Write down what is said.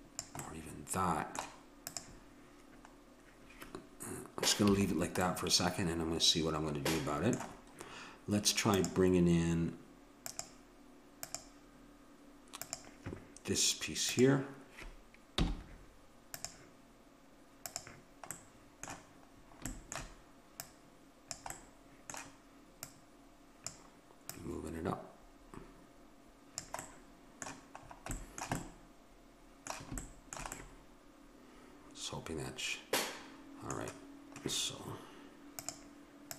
or even that. I'm just going to leave it like that for a second, and I'm going to see what I'm going to do about it. Let's try bringing in this piece here. Moving it up. Just hoping that's all right. So